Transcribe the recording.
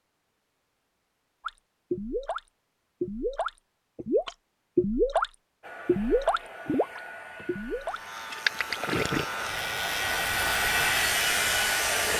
(no speech)